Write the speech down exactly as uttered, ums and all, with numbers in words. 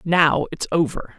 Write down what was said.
Now it's over.